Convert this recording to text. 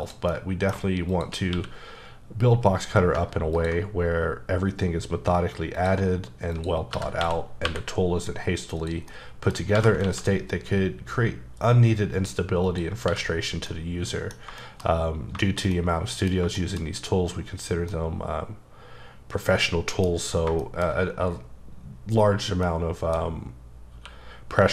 but we definitely want to build Boxcutter up in a way where everything is methodically added and well thought out, and the tool isn't hastily put together in a state that could create unneeded instability and frustration to the user. Due to the amount of studios using these tools, we consider them professional tools, so a large amount of pressure